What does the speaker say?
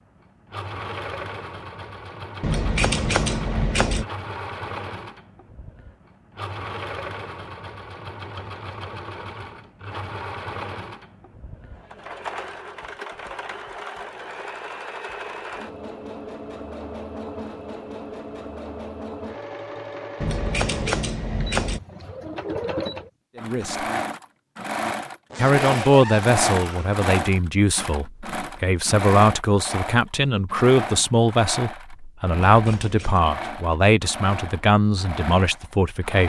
Carried on board their vessel whatever they deemed useful, gave several articles to the captain and crew of the small vessel, and allowed them to depart while they dismounted the guns and demolished the fortifications.